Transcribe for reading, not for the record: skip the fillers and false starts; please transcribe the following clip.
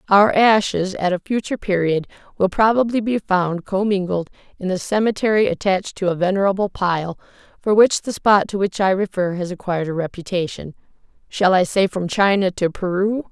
Our ashes at a future period will probably be found commingled in the cemetery attached to a venerable pile, for which the spot to which I refer has acquired a reputation. Shall I say from China to Peru,